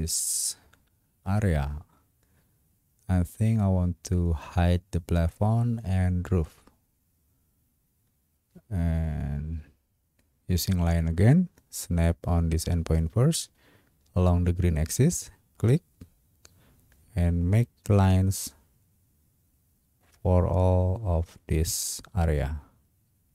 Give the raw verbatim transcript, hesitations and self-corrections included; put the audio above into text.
this area. I think I want to hide the plafond and roof, and using line again, snap on this endpoint first along the green axis, click and make lines for all of this area.